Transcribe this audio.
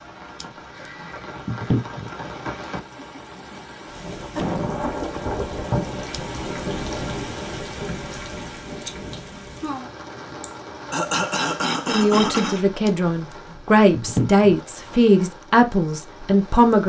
In the orchards of the Kedron, grapes, dates, figs, apples, and pomegranates